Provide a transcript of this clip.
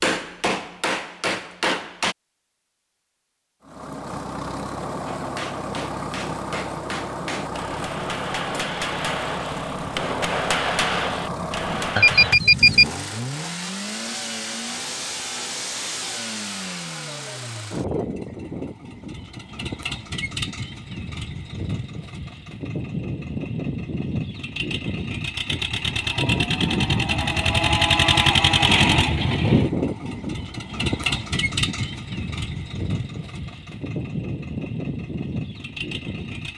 (no speech)